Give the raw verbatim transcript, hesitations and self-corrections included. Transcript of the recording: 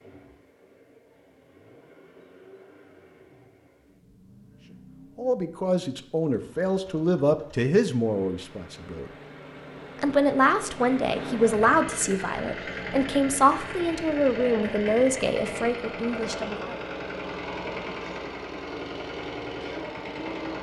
All because its owner fails to live up to his moral responsibility. And when at last one day he was allowed to see Violet, and came softly into her room with a nosegay of fragrant English delight,